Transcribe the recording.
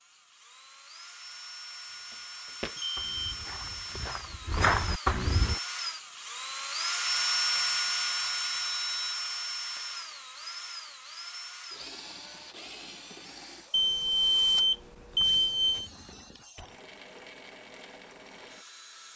(no speech)